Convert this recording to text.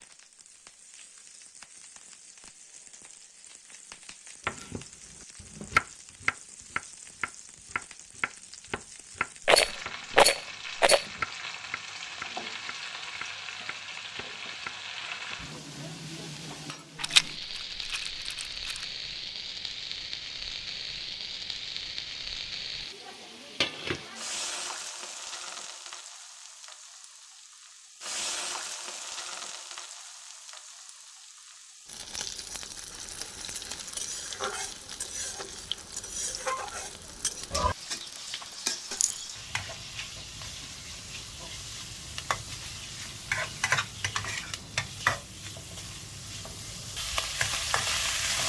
(no speech)